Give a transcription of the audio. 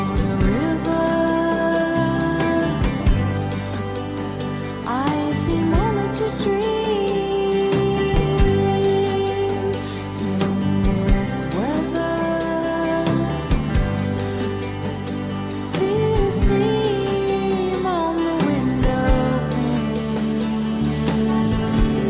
(no speech)